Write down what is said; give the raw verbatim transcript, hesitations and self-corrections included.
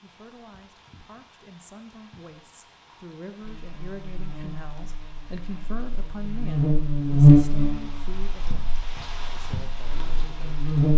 The fertilized, parched and sunburnt wastes through rivers and irrigating canals had conferred upon man the sustaining food of life. The soil fertilized with